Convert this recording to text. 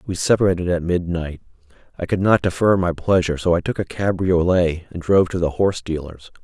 We separated at midnight. I could not defer my pleasure, so I took a cabriolet and drove to the horse dealer's.